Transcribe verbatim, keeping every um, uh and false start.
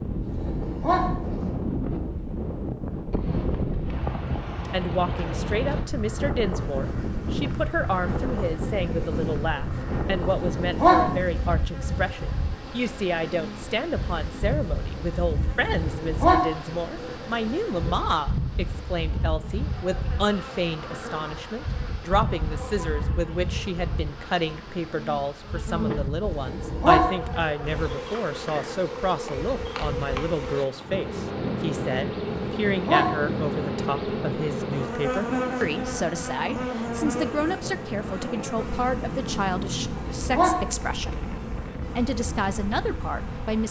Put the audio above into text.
What? And walking straight up to Mister Dinsmore, she put her arm through his, saying with a little laugh, and what was meant for a very arch expression, "You see I don't stand upon ceremony with old friends, Mister Dinsmore." "My new mamma!" exclaimed Elsie, with unfeigned astonishment, dropping the scissors with which she had been cutting paper dolls for some of the little ones. "I think I never before saw so cross a look on my little girl's face," he said, peering at her over the top of his newspaper. "Free, so to say, since the grown-ups are careful to control part of the childish sex expression, and to disguise another part by